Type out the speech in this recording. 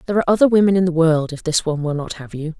There are other women in the world if this one will not have you.